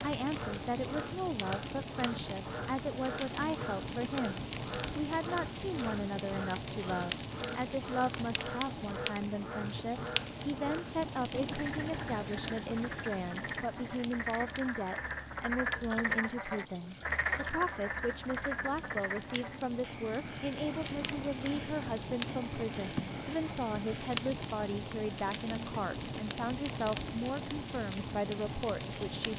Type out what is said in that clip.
I answered that it was no love but friendship, as it was what I felt for him. We had not seen one another enough to love, as if love must have more time than friendship. He then set up a printing establishment in the Strand, but became involved in debt, and was thrown into prison. The profits which Mrs. Blackwell received from this work enabled her to relieve her husband from prison, even saw his headless body carried back in a cart, and found herself more confirmed by the reports which she